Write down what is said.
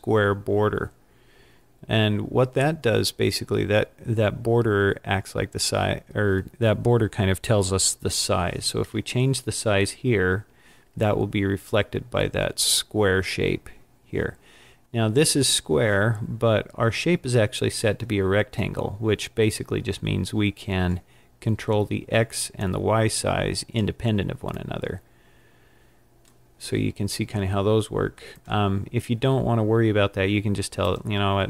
square border. And what that does, basically, that border acts like the size, or that border kind of tells us the size. So if we change the size here, that will be reflected by that square shape here. Now this is square, but our shape is actually set to be a rectangle, which basically just means we can control the X and the Y size independent of one another. So you can see kind of how those work. If you don't want to worry about that, you can just tell it, you know what,